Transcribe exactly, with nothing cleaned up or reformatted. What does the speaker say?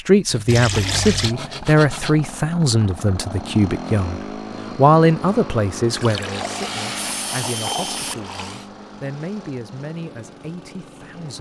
streets of the average city, there are three thousand of them to the cubic yard, while in other places where there is sickness, as in a hospital room, there may be as many as eighty thousand.